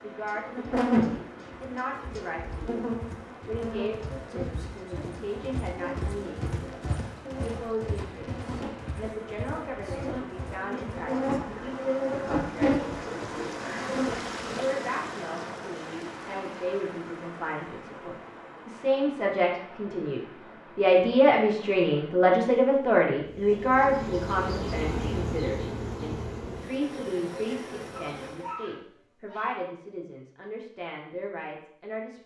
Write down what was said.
regard to the public, and not to the right people. When engaged with groups whose contagion had not been named, people would be increased. And as the general government can be found in practice completely to the contrary. If there were rational communities, and they would be disinclined to support. The same subject continued. The idea of restraining the legislative authority in regard to the common defense considered increased to the increased extent of the state, provided the citizens understand their rights and are